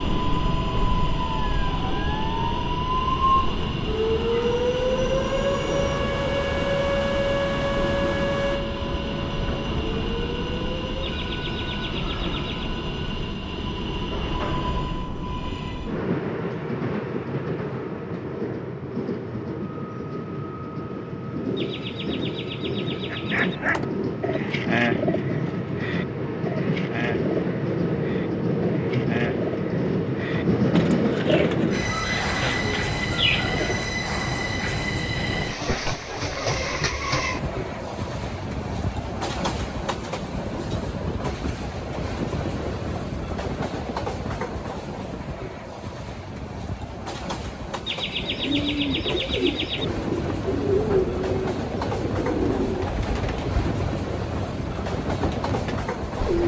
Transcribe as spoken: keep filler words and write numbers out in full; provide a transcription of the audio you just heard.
(no speech)